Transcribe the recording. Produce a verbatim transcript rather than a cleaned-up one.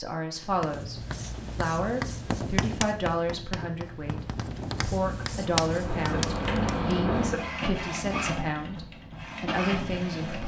are as follows: flour, thirty-five dollars per hundredweight; pork, a dollar a pound; beans, fifty cents a pound; and other things of